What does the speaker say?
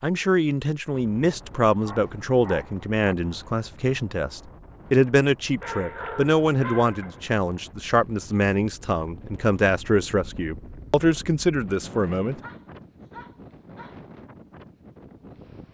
I'm sure he intentionally missed problems about control deck and command in his classification test. It had been a cheap trick, but no one had wanted to challenge the sharpness of Manning's tongue and come to Asterisk's rescue. Walters considered this for a moment.